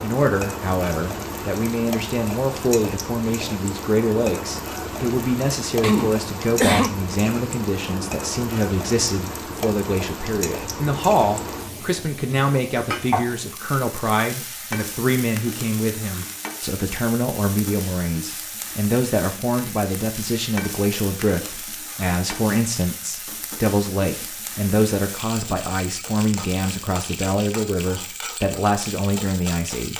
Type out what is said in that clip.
In order, however, that we may understand more fully the formation of these greater lakes, it will be necessary for us to go back and examine the conditions that seem to have existed before the glacial period. In the hall, Crispin could now make out the figures of Colonel Pride and the 3 men who came with him. Of the terminal or medial moraines, and those that are formed by the deposition of the glacial drift, as, for instance, Devil's Lake, and those that are caused by ice forming dams across the valley of the river that lasted only during the Ice Age.